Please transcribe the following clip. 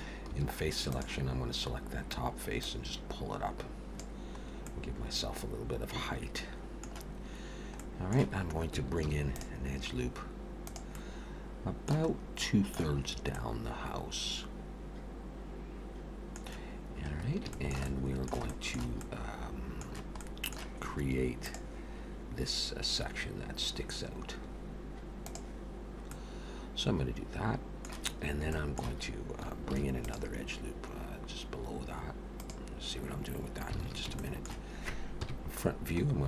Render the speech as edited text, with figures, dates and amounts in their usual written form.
In face selection, I'm going to select that top face and just pull it up. Give myself a little bit of height. Alright, I'm going to bring in an edge loop about 2/3 down the house. Alright, and we are going to create this section that sticks out. So I'm going to do that, and then I'm going to bring in another edge loop just below that. See what I'm doing with that in just a minute. Front view, I'm going